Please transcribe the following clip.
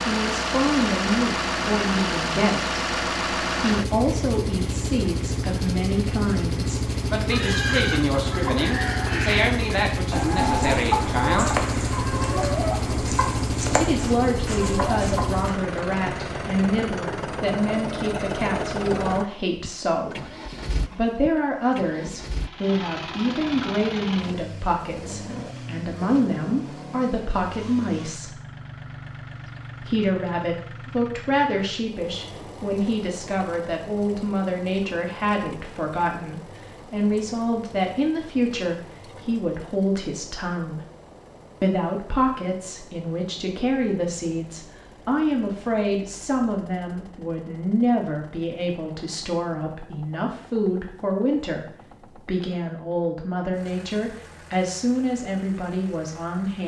He is fond of meat when he can get it. He also eats seeds of many kinds. But be discreet in your scrivening. Say only that which is necessary, child. It is largely because of Roger the Rat and Nibbler that men keep the cats you all hate so. But there are others who have even greater need of pockets, and among them are the pocket mice. Peter Rabbit looked rather sheepish when he discovered that Old Mother Nature hadn't forgotten, and resolved that in the future he would hold his tongue. Without pockets in which to carry the seeds, I am afraid some of them would never be able to store up enough food for winter, began Old Mother Nature as soon as everybody was on hand.